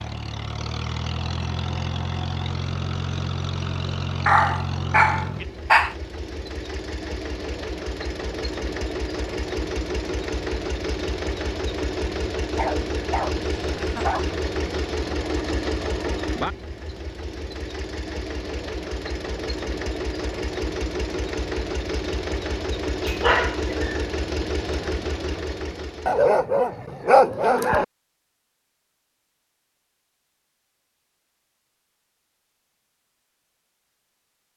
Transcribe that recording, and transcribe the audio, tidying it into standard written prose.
(no speech)